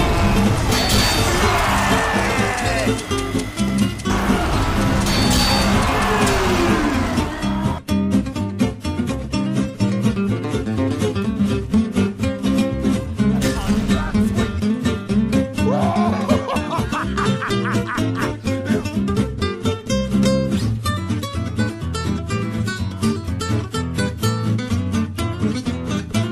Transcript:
(no speech)